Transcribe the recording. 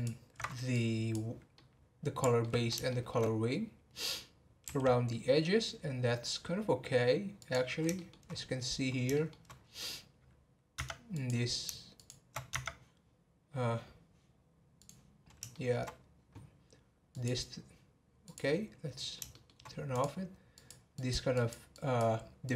the color base and the color wing around the edges, and that's kind of okay actually, as you can see here in this yeah, this okay, let's turn off it. This kind of